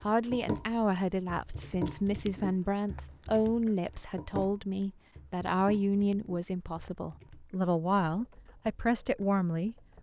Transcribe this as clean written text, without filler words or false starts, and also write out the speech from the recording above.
Hardly an hour had elapsed since Mrs. Van Brandt's own lips had told me that our union was impossible. A little while I pressed it warmly,